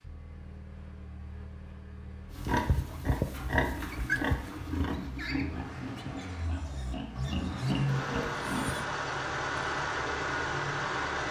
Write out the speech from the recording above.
(no speech)